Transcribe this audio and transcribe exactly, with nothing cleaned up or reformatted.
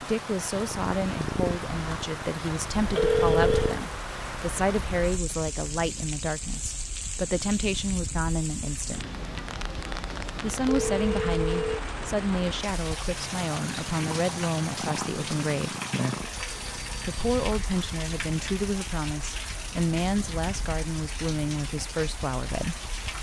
Dick was so sodden and cold and wretched that he was tempted to call out to them. The sight of Harry was like a light in the darkness, but the temptation was gone in an instant. The sun was setting behind me. Suddenly a shadow eclipsed my own upon the red loam across the open grave. The poor old pensioner had been true to her promise, and Man's last garden was blooming like his first flower bed.